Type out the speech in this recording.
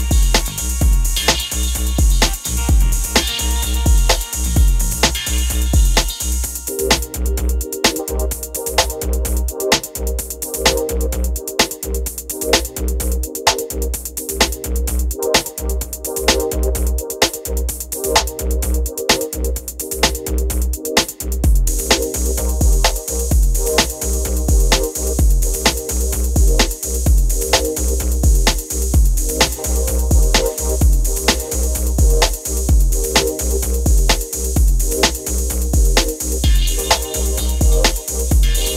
(no speech)